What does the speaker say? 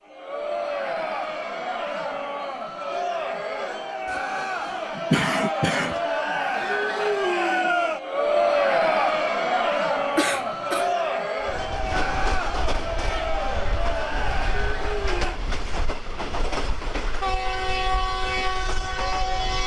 (no speech)